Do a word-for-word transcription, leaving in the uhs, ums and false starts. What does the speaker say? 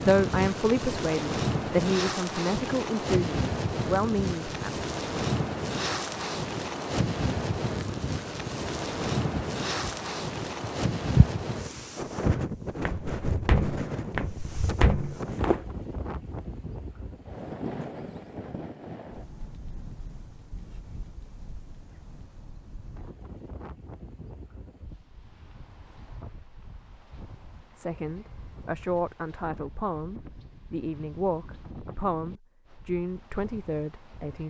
though I am fully persuaded that he was some fanatical enthusiast, well-meaning perhaps. Second, a short untitled poem, The Evening Walk, poem, June twenty-third, eighteen